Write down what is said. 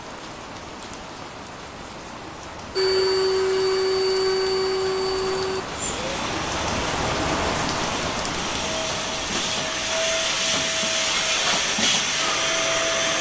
(no speech)